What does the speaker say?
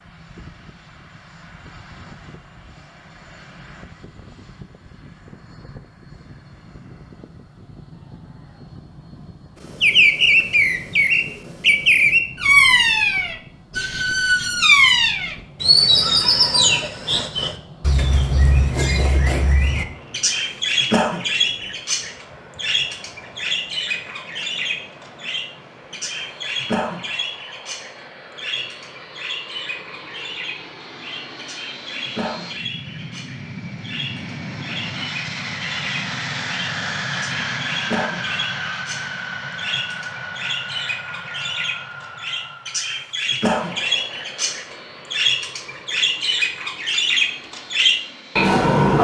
(no speech)